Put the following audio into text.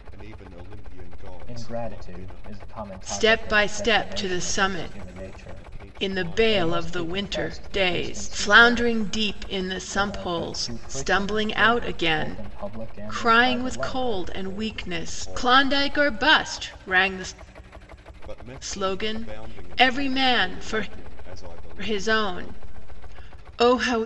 and even Olympian gods. Ingratitude is a common topic. Step by step to the summit, in the bale of the winter days, floundering deep in the sump holes, stumbling out again, crying with cold and weakness. Klondike or bust, rang the slogan. Every man for his own. Oh, how